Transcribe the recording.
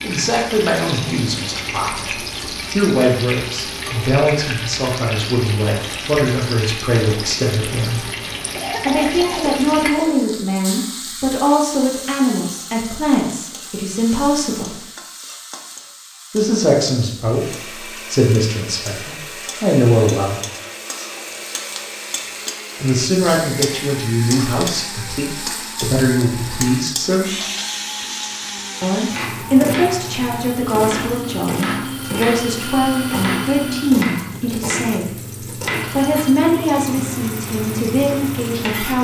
Exactly my own views, Mr. Pop. Your white rose, balancing himself on his wooden leg, fluttered under his prey with extended hand. And I think that not only with man, but also with animals and plants, it is impossible. This is Exum's boat, said Mr. Inspector. I know her well. And the sooner I can get you into your new house, complete, the better you will be pleased, sir. In the first chapter of the Gospel of John, verses 12 and 13, it is said, "But as many as received him, to them gave he power